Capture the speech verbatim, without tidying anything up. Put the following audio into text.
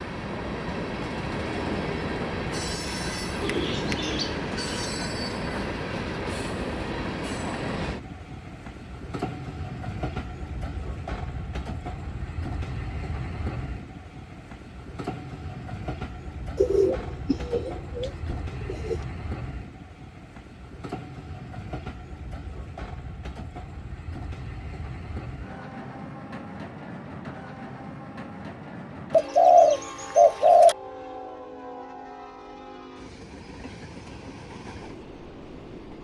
(no speech)